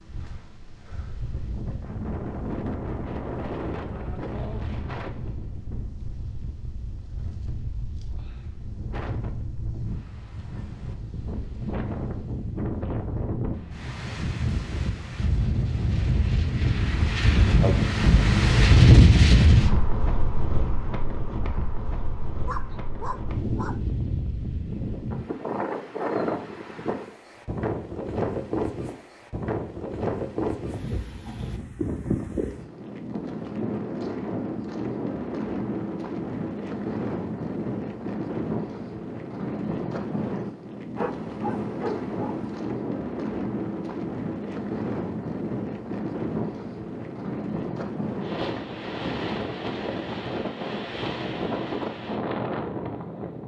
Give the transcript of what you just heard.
(no speech)